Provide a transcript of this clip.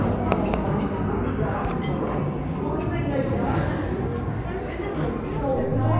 (no speech)